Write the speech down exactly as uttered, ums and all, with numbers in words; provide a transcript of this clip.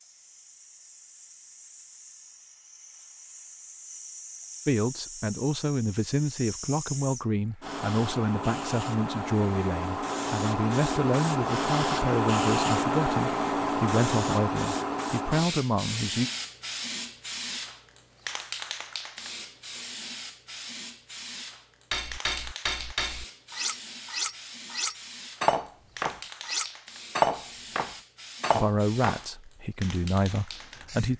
Fields, and also in the vicinity of Clerkenwell Green, and also in the back settlements of Drury Lane. Having been left alone with the party periwinkles and forgotten, he went off idling. He prowled among his youth. Burrow rats, he can do neither, and he